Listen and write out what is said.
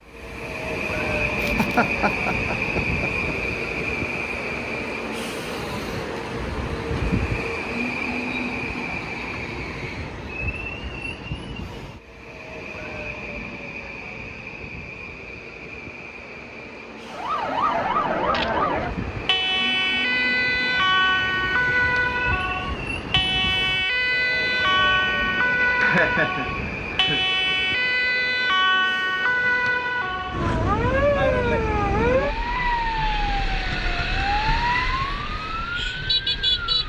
(no speech)